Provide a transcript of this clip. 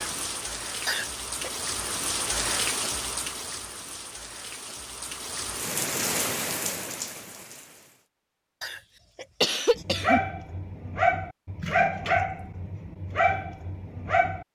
(no speech)